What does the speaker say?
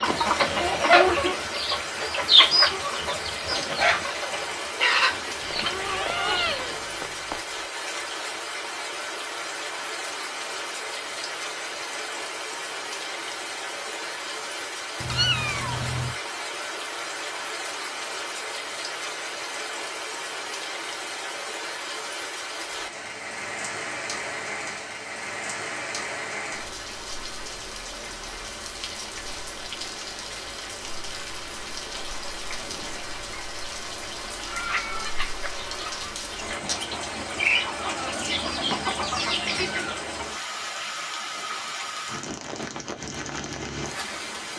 (no speech)